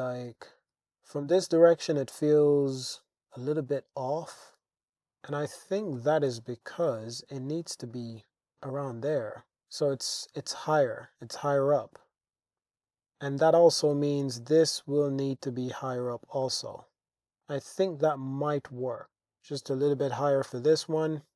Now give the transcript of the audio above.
Like from this direction, it feels a little bit off. And I think that is because it needs to be around there. So it's higher up. And that also means this will need to be higher up also. I think that might work. Just a little bit higher for this one